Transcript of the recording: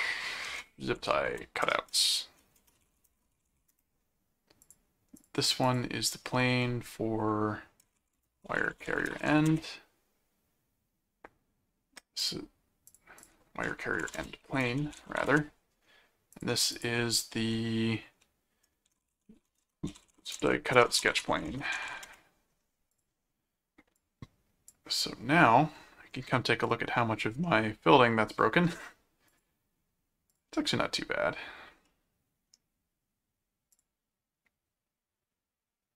zip tie cutouts. This one is the plane for wire carrier end. This is wire carrier end plane, rather. And this is the cutout sketch plane. So now I can come take a look at how much of my filleting that's broken. It's actually not too bad.